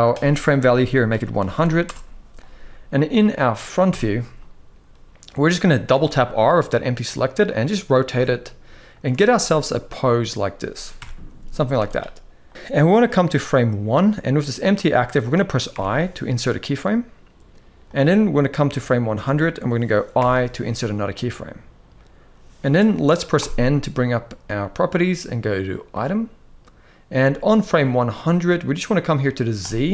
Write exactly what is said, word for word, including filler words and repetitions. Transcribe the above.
our end frame value here and make it one hundred. And in our front view, we're just going to double tap R with that empty selected and just rotate it and get ourselves a pose like this, something like that. And we want to come to frame one, and with this empty active, we're going to press I to insert a keyframe. And then we're going to come to frame one hundred and we're going to go I to insert another keyframe. And then let's press N to bring up our properties and go to item. And on frame one hundred, we just want to come here to the Z